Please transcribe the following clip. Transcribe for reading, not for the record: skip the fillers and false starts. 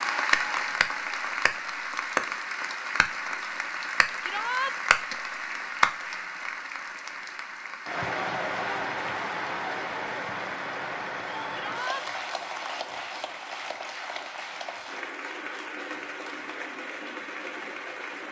(no speech)